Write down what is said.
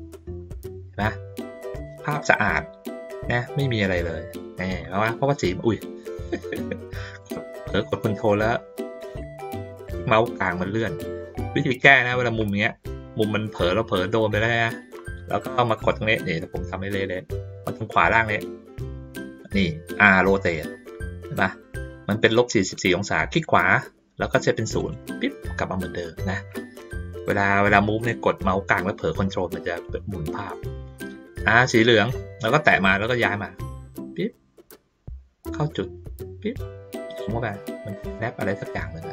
เห็นไหมภาพสะอาดนะไม่มีอะไรเลยเพราะว่าสีอุ้ยเผลอกดคอนโทรลแล้วเมาส์กลางมันเลื่อนวิธีแก้นะเวลามุมเนี้ยมุมมันเผลอเราเผลอโดนไปแล้วนะแล้วก็มากดตรงนี้นี่ผมทำให้เละๆมาตรงขวาล่างนี้นี่โรเตทเห็นปะมันเป็น-44 องศาคลิกขวาแล้วก็จะเป็น0ปิ๊บกลับมาเหมือนเดิมนะเวลามูฟเนี่ยกดเมาส์กลางแล้วเผลอคอนโทรลมันจะหมุนภาพสีเหลืองแล้วก็แตะมาแล้วก็ย้ายมาปิ๊บเข้าจุดปิ๊บสมมติว่ามันแนบอะไรสักอย่างเลย